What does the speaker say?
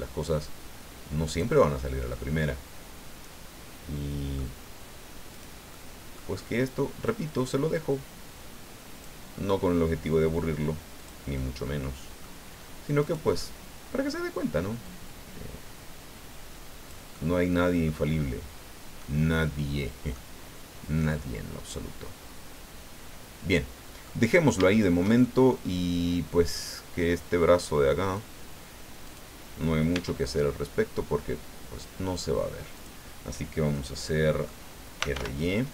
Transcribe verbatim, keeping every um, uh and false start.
Las cosas no siempre van a salir a la primera. Y pues que esto, repito, se lo dejo. No con el objetivo de aburrirlo, ni mucho menos. Sino que pues, para que se dé cuenta, ¿no? Eh, no hay nadie infalible. Nadie. Nadie en lo absoluto. Bien, dejémoslo ahí de momento. Y pues que este brazo de acá, no hay mucho que hacer al respecto porque pues no se va a ver. Así que vamos a hacer R Y